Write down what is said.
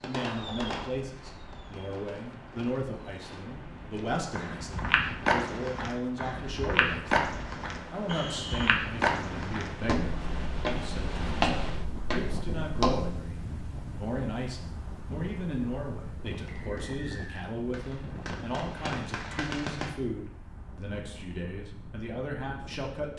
in many places. Norway, the north of Iceland, the west of Iceland, the 4 islands off the shore of Iceland. I will not stay in Iceland and be a beggar, he said to himself. Grapes do not grow in Greenland, nor in Iceland, nor even in Norway. They took horses and cattle with them, and all kinds of tools and food. The next few days, and the other half shall cut